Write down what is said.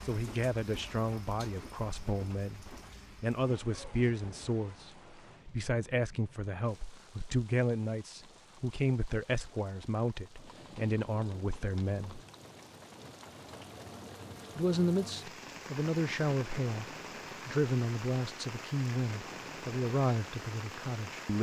So he gathered a strong body of crossbow men, and others with spears and swords, besides asking for the help of 2 gallant knights who came with their esquires mounted and in armor with their men. It was in the midst of another shower of hail, driven on the blasts of a keen wind, that we arrived at the little cottage.